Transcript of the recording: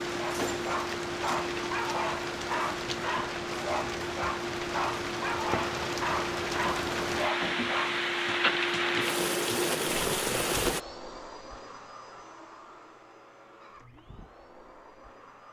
(no speech)